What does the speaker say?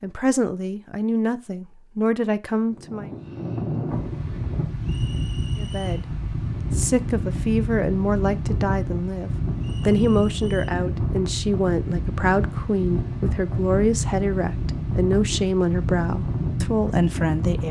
and presently I knew nothing, nor did I come to my bed, sick of a fever and more like to die than live. Then he motioned her out, and she went like a proud queen, with her glorious head erect, and no shame on her brow. And friend they